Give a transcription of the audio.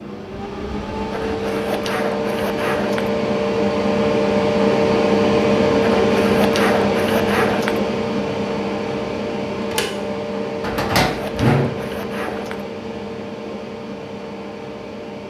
(no speech)